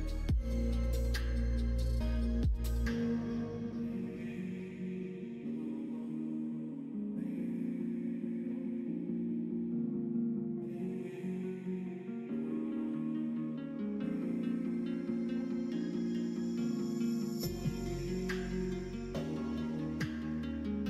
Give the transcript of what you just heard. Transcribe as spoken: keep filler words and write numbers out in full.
(no speech)